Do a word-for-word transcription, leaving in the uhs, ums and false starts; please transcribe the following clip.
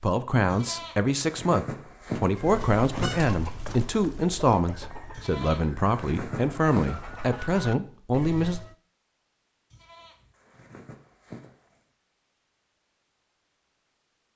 twelve crowns every six months, twenty-four crowns per annum, in two installments," said Levin promptly and firmly. "At present, only Missus